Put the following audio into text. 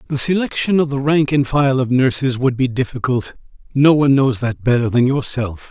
The selection of the rank and file of nurses would be difficult. No one knows that better than yourself.